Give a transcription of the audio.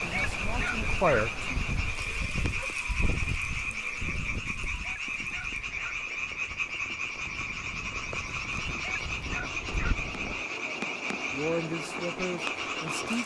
Nice and quiet. Wore in these slippers and Steve